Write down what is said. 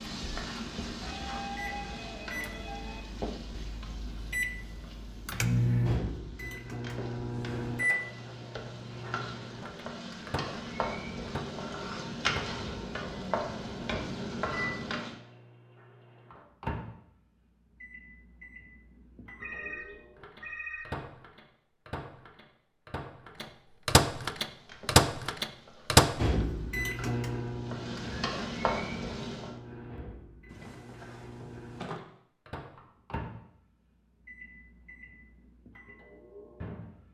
(no speech)